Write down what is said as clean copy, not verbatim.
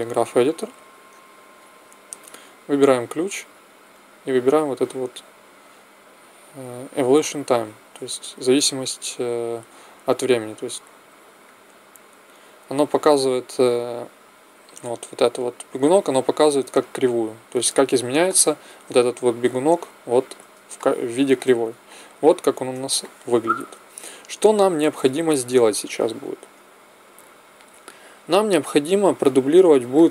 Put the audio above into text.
Graph Editor. Выбираем ключ и выбираем вот это вот Evolution Time, то есть зависимость от времени. То есть оно показывает вот это вот бегунок, оно показывает как кривую, то есть как изменяется вот этот вот бегунок вот в виде кривой. Вот как он у нас выглядит. Что нам необходимо сделать сейчас будет? Нам необходимо продублировать будет